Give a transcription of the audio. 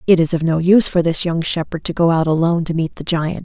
It is of no use for this young shepherd to go out alone to meet the giant.